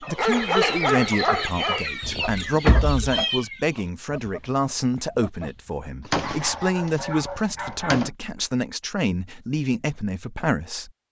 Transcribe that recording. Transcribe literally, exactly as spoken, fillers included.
The key was already at the park gate, and Robert Darzac was begging Frederick Larsen to open it for him, explaining that he was pressed for time to catch the next train leaving Epinay for Paris.